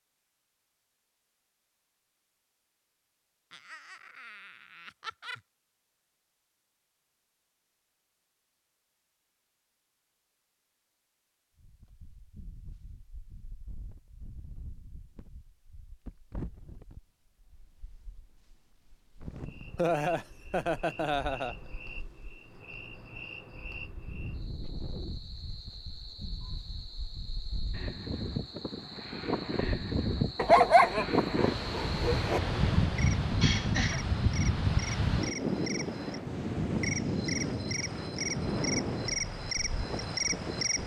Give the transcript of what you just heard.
(no speech)